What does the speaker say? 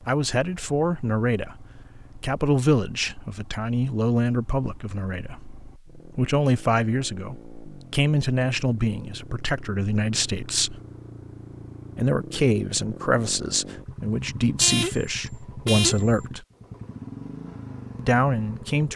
I was headed for Nareda, capital village of the tiny lowland republic of Nareda, which only 5 years ago came into national being as a protectorate of the United States. And there were caves and crevices in which deep-sea fish once had lurked. Down and came to